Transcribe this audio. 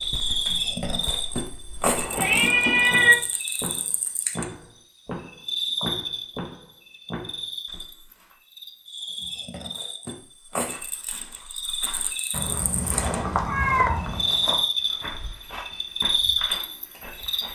(no speech)